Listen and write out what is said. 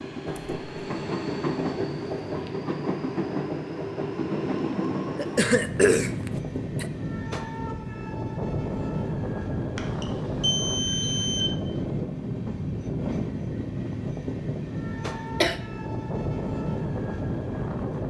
(no speech)